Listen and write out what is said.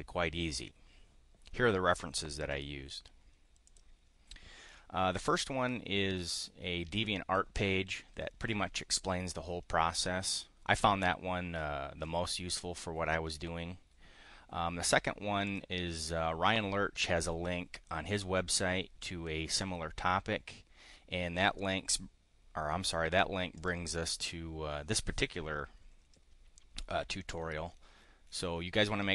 quite easy. Here are the references that I used. The first one is a DeviantArt page that pretty much explains the whole process. I found that one the most useful for what I was doing. The second one is Ryan Lurch has a link on his website to a similar topic, and that link brings us to this particular tutorial. So you guys want to make